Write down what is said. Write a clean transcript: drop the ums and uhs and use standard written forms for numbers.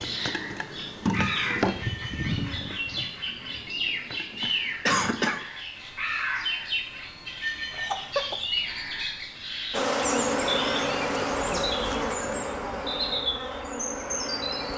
(no speech)